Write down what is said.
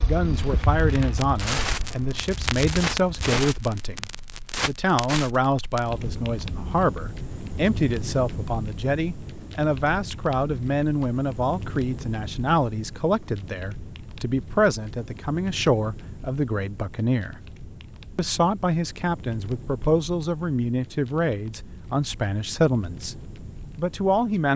Guns were fired in his honor, and the ships made themselves gay with bunting. The town, aroused by all this noise in the harbor, emptied itself upon the jetty, and a vast crowd of men and women of all creeds and nationalities collected there to be present at the coming ashore of the great buccaneer. He was sought by his captains with proposals of remunerative raids on Spanish settlements, but to all he managed